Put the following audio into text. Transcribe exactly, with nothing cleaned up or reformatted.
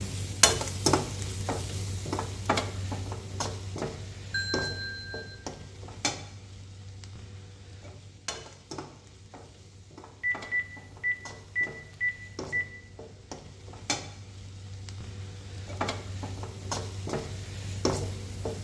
(no speech)